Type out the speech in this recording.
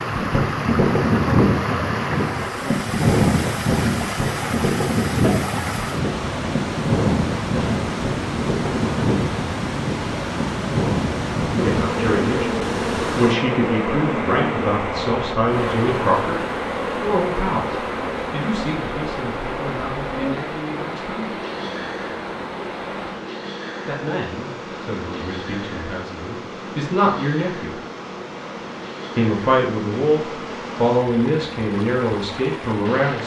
When she could be proved right about the self-styled Jimmy Crocker. Well, pals, did you see the piece of the paper about the interview last time? That man, said the Rivers Beach impassively, is not your nephew. Came a fight with a wolf. Following this came a narrow escape from a rattlesnake.